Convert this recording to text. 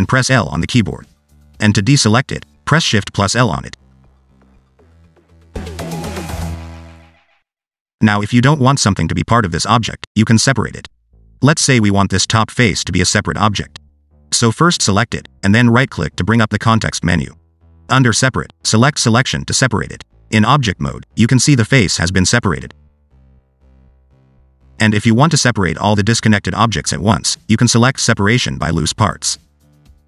and press L on the keyboard. And to deselect it, press Shift plus L on it. Now if you don't want something to be part of this object, you can separate it. Let's say we want this top face to be a separate object. So first select it, and then right-click to bring up the context menu. Under Separate, select Selection to separate it. In Object Mode, you can see the face has been separated. And if you want to separate all the disconnected objects at once, you can select Separation by Loose Parts.